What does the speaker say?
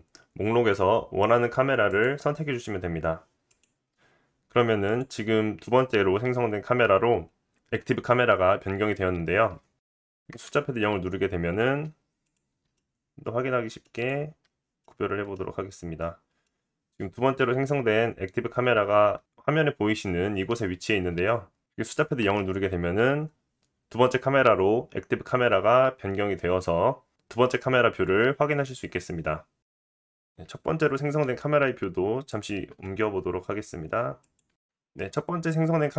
목록에서 원하는 카메라를 선택해 주시면 됩니다. 그러면은 지금 두 번째로 생성된 카메라로 액티브 카메라가 변경이 되었는데요. 숫자 패드 0을 누르게 되면은 또 확인하기 쉽게 구별을 해 보도록 하겠습니다. 지금 두 번째로 생성된 액티브 카메라가 화면에 보이시는 이곳에 위치해 있는데요. 숫자 패드 0을 누르게 되면은 두 번째 카메라로 액티브 카메라가 변경이 되어서 두 번째 카메라 뷰를 확인하실 수 있겠습니다. 첫 번째로 생성된 카메라의 뷰도 잠시 옮겨 보도록 하겠습니다. 첫 번째 생성된